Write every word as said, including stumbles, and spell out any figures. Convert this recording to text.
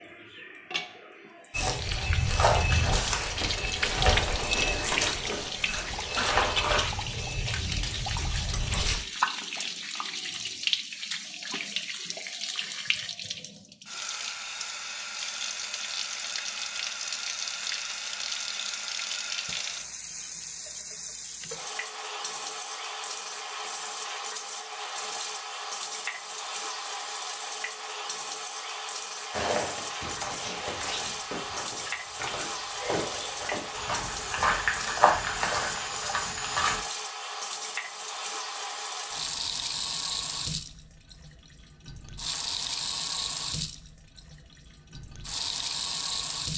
(no speech)